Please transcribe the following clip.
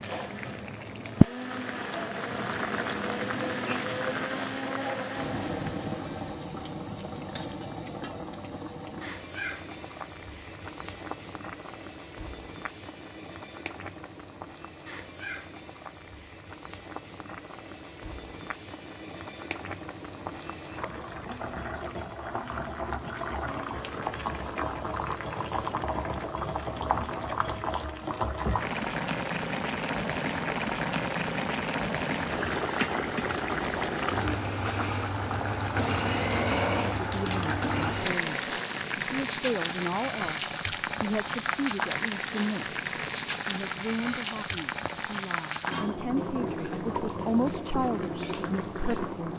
He had failed in all else, he had succeeded at least in this: he had ruined the happiness he loved with intense hatred which was almost childish in its purposes